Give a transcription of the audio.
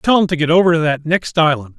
Tell him to get over to that next island.